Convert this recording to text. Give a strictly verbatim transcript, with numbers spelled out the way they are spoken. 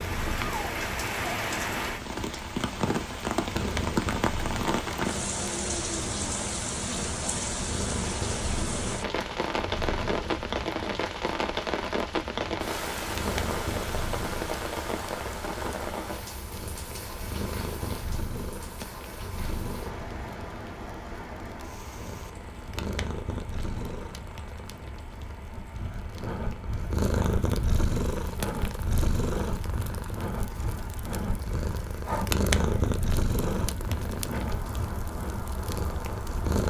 (no speech)